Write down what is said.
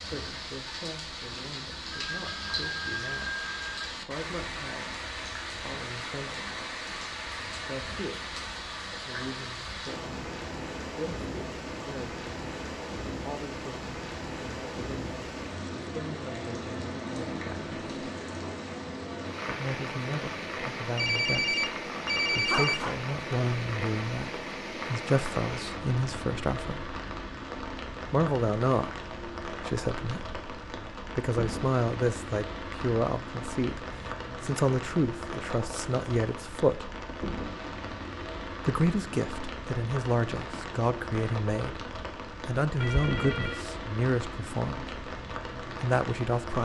Questa ovviamente no, questi no. Format all intention. That's here. The reason for this is all the things within what is never about the best. The faithful, not one doing that, as Jeff felt in his first offer. Marvel thou not, she said to me, because I smile at this thy puerile conceit, since on the truth it trusts not yet its foot. The greatest gift that in his largesse God creating made, and unto his own goodness nearest performed, and that which he doth pride